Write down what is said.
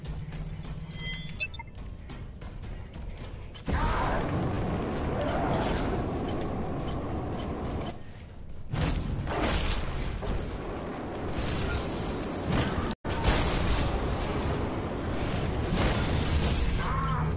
(no speech)